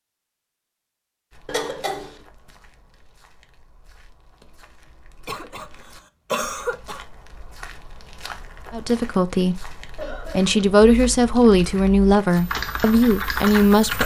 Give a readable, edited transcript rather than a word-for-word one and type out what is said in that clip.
Without difficulty, and she devoted herself wholly to her new lover, of you, and you must